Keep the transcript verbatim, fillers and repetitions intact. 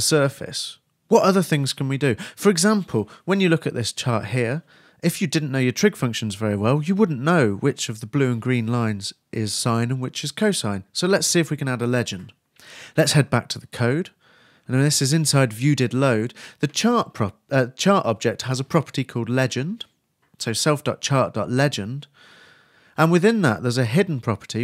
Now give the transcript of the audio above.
surface, what other things can we do? For example, when you look at this chart here, if you didn't know your trig functions very well, you wouldn't know which of the blue and green lines is sine and which is cosine. So let's see if we can add a legend. Let's head back to the code. And when this is inside viewDidLoad, the chart, pro uh, chart object has a property called legend. So self.chart.legend. And within that, there's a hidden property